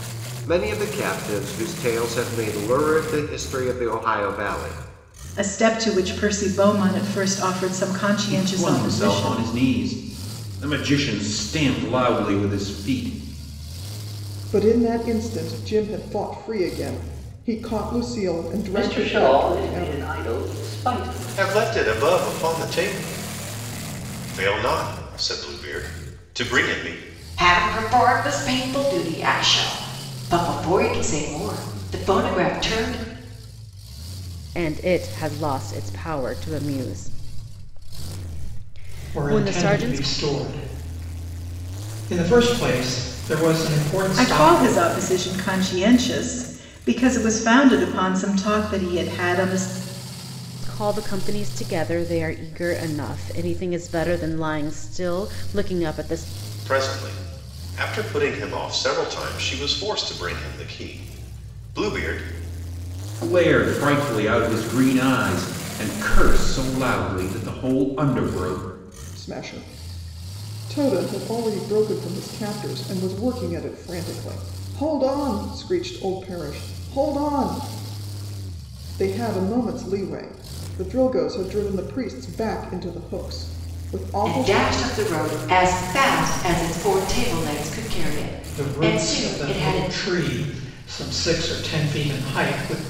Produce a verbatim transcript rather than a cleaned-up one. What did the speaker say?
Many of the captives whose tales have made lurid the history of the Ohio Valley. A step to which Percy Beaumont at first offered some conscientious he flung opposition. Himself on his knees. The magician stamped loudly with his feet. But in that instant, Jim had fought free again. He caught Lucille and dragged her Shaw has made an idol despite have left it above upon the table. Fail not, said Bluebeard, to bring it me. Having performed this painful duty, I shall. But before he can say more, the phonograph turned, and it had lost its power to amuse. Were when the sergeants restored. In the first place, there was an important I call his opposition conscientious because it was founded upon some talk that he had had on the call the companies together. They are eager enough. Anything is better than lying still, looking up at this. Presently, after putting him off several times, she was forced to bring him the key. Bluebeard glared frightfully out of his green eyes and cursed so loudly that the whole underworld smashed her. Tota had already broken from his captors and was working at it frantically. "Hold on!" screeched Old Parrish. "Hold on!" They had a moment's leeway. The Drilgos had driven the priests back into the hooks. With awful and dashed up the road as fast as its four table legs could carry it. The roots and soon of that it had a tree, some six or ten feet in height, with